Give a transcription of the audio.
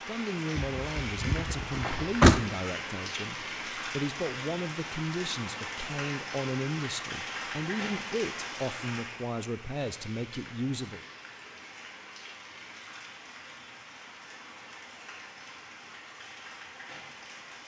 Standing room all around was not a complete indirect agent, but is but one of the conditions for carrying on an industry, and even it often requires repairs to make it usable.